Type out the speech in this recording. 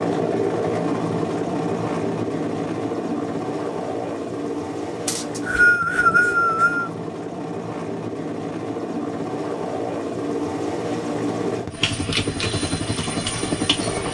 (no speech)